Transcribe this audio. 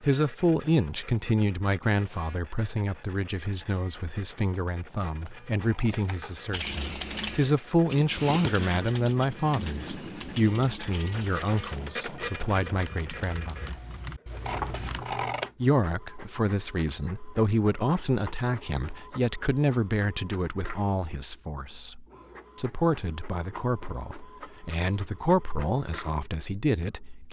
''Tis a full inch," continued my grandfather, pressing up the ridge of his nose with his finger and thumb, and repeating his assertion. "'Tis a full inch longer, madam, than my father's." "You must mean your uncle's," replied my great grandmother. Yorick, for this reason, though he would often attack him, yet could never bear to do it with all his force, supported by the corporal; and the corporal, as oft as he did it,